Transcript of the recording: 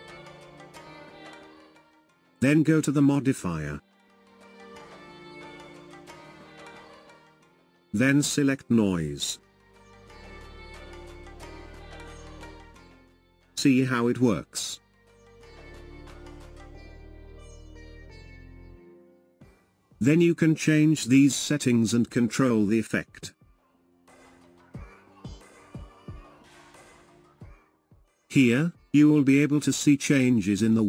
Then go to the modifier. Then select noise. See how it works. Then you can change these settings and control the effect. Here, you will be able to see changes in the